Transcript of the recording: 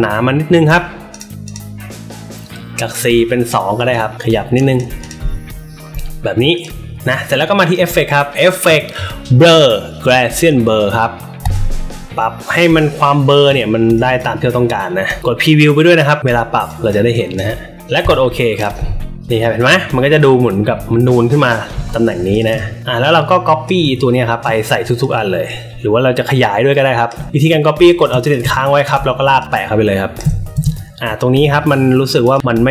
หนามันนิดนึงครับจาก 4 เป็น 2ก็ได้ครับขยับนิดนึงแบบนี้นะเสร็จแล้วก็มาที่เอฟเฟกต์ครับเอฟเฟกต์ blur Gaussian blur ครับปรับให้มันความเบลอเนี่ยมันได้ตามที่เราต้องการนะกด preview ไปด้วยนะครับเวลาปรับเราจะได้เห็นนะฮะและกดโอเคครับนี่ครับเห็นไหมมันก็จะดูเหมือนกับมันนูนขึ้นมาตำแหน่งนี้นะแล้วเราก็ copy ตัวนี้ครับไปใส่ทุกๆอันเลยหรือว่าเราจะขยายด้วยก็ได้ครับวิธีการ copy กด Alt ค้างไว้ครับแล้วก็ลากแปะเข้าไปเลยครับตรงนี้ครับมันรู้สึกว่ามัน